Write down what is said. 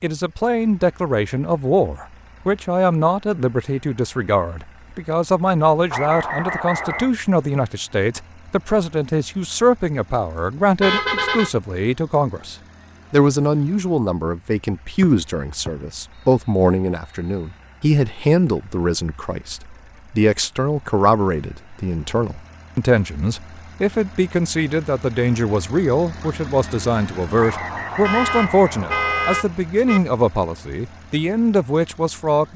It is a plain declaration of war, which I am not at liberty to disregard, because of my knowledge that, under the Constitution of the United States, the President is usurping a power granted exclusively to Congress. There was an unusual number of vacant pews during service, both morning and afternoon. He had handled the risen Christ. The external corroborated the internal. Intentions, if it be conceded that the danger was real, which it was designed to avert, were most unfortunate, as the beginning of a policy, the end of which was fraught